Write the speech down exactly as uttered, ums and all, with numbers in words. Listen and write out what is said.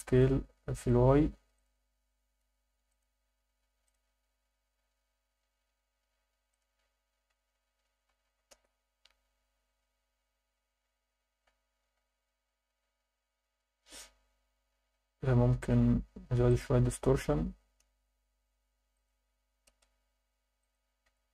سكيل في الواي ممكن نزود شوية ديستورشن